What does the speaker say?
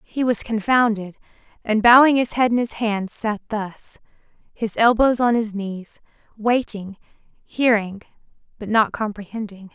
He was confounded, and bowing his head in his hands sat thus, his elbows on his knees, waiting, hearing, but not comprehending.